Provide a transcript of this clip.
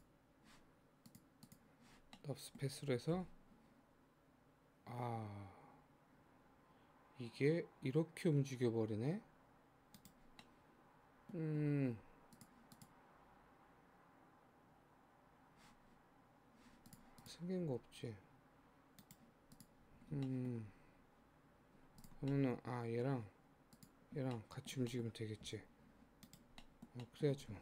넙스패스로 해서 이게 이렇게 움직여 버리네. 생긴 거 없지. 그러면은 얘랑 같이 움직이면 되겠지. 그래야지 뭐.